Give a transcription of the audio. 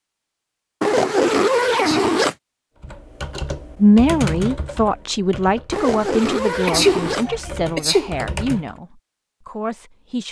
Mary thought she would like to go up into the girl's room and just settle her hair, you know. Of course, he